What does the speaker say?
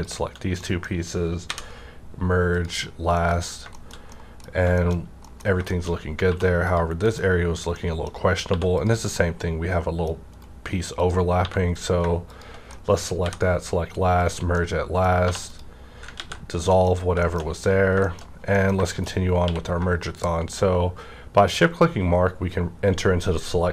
select these two pieces, merge last, and everything's looking good there. However, this area was looking a little questionable, and it's the same thing. We have a little piece overlapping, so let's select that, select last, merge at last, dissolve whatever was there, and let's continue on with our mergeathon. So by shift clicking mark, we can enter into the select